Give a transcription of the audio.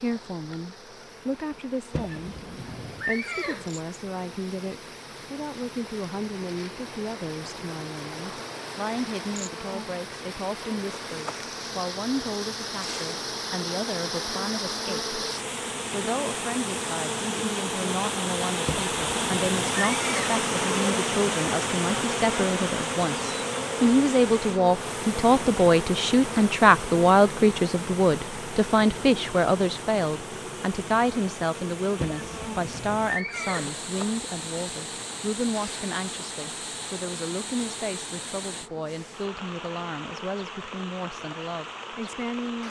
Careful, man. Look after this thing, and stick it somewhere so I can get it without looking through 150 others tomorrow morning. Lying hidden in the tall brakes, they talked in whispers, while one told of the capture, and the other of a plan of escape. For though a friendly tribe, these Indians were not Rwanda's people, and they must not suspect that he knew the children, else they might be separated at once. When he was able to walk, he taught the boy to shoot and track the wild creatures of the wood, to find fish where others failed, and to guide himself in the wilderness by star and sun, wind and water. Reuben watched him anxiously, for there was a look in his face that troubled the boy and filled him with alarm, as well as with remorse and love. Expanding